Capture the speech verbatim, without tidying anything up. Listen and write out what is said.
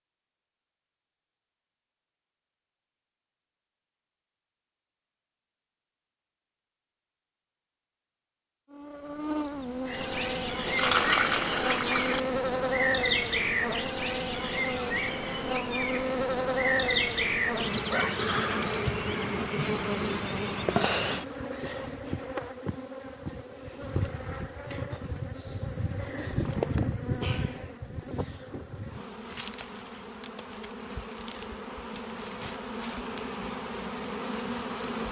(no speech)